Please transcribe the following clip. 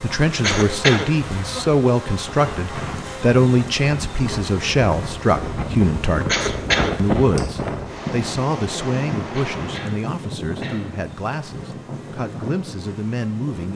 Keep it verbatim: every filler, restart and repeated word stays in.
The trenches were so deep and so well constructed that only chance pieces of shell struck human targets. In the woods, they saw the swaying of bushes, and the officers, who had glasses, caught glimpses of the men moving